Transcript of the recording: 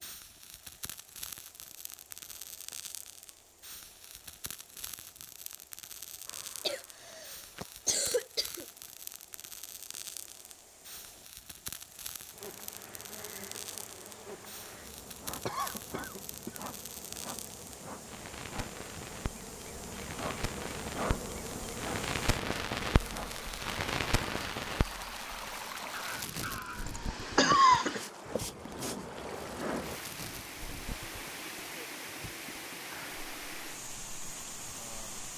(no speech)